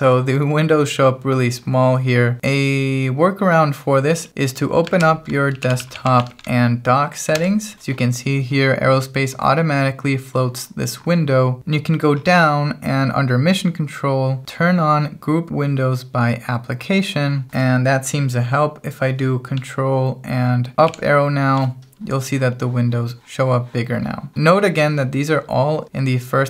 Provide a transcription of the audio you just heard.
So the windows show up really small here. A workaround for this is to open up your desktop and dock settings. As you can see here, Aerospace automatically floats this window. And you can go down and under Mission Control, turn on Group Windows by Application. And that seems to help. If I do Control and up arrow now, you'll see that the windows show up bigger now. Note again that these are all in the first